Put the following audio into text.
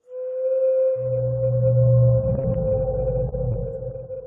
(no speech)